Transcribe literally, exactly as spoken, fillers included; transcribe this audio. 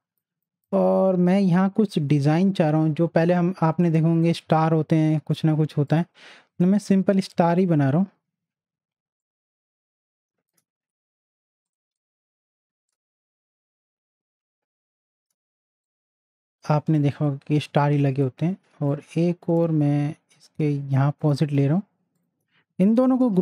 और मैं यहाँ कुछ डिज़ाइन चाह रहा हूँ। जो पहले हम आपने देखे होंगे स्टार होते हैं, कुछ ना कुछ होता है, तो मैं सिंपल स्टार ही बना रहा हूँ। आपने देखा होगा कि स्टार ही लगे होते हैं। और एक और मैं इसके यहाँ अपोजिट ले रहा हूँ, इन दोनों को